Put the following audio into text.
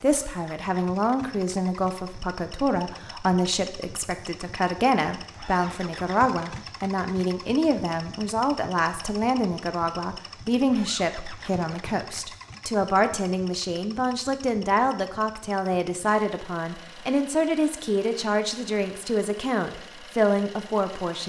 This pirate, having long cruised in the Gulf of Pacatoria on the ship expected to Cartagena, bound for Nicaragua, and not meeting any of them, resolved at last to land in Nicaragua, leaving his ship hid on the coast. To a bartending machine, von Schlichten dialed the cocktail they had decided upon and inserted his key to charge the drinks to his account, filling a 4-portion